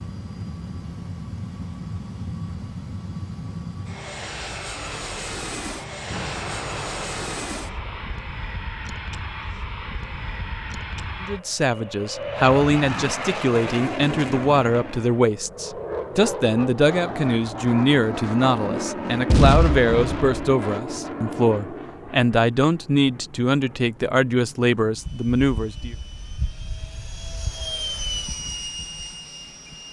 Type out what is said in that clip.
Savages, howling and gesticulating, entered the water up to their waists. Just then, the dugout canoes drew nearer to the Nautilus, and a cloud of arrows burst over us and floor. And I don't need to undertake the arduous labors, the maneuvers,